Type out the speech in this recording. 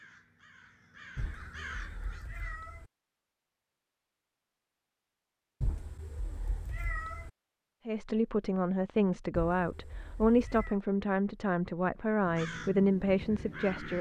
Hastily putting on her things to go out, only stopping from time to time to wipe her eyes with an impatient gesture